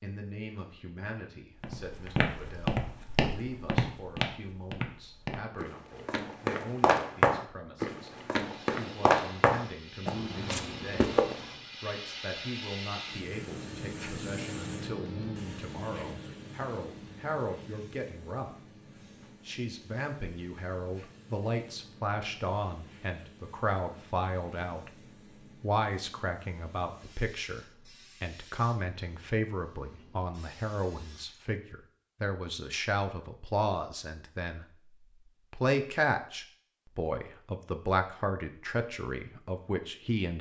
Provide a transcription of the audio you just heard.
"In the name of humanity," said Mr. Cradell, "leave us for a few moments. Tabernuckle, the owner of these premises, who was intending to move in to day, writes that he will not be able to take possession until noon tomorrow. Harold, you're getting rough." "She's vamping you, Harold." The lights flashed on, and the crowd filed out, wisecracking about the picture, and commenting favorably on the heroine's figure. There was a shout of applause, and then, "Play catch, boy, of the black hearted treachery of which he and